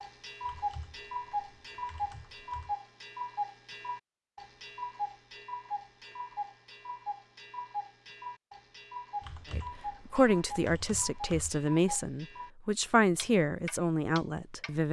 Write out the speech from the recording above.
According to the artistic taste of the mason, which finds here its only outlet.